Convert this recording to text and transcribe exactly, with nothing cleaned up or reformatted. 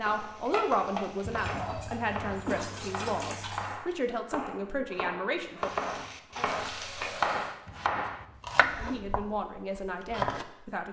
Now, although Robin Hood was an outlaw and had transgressed the king's laws, Richard held something approaching admiration for him. He had been wandering as a knight errant, without a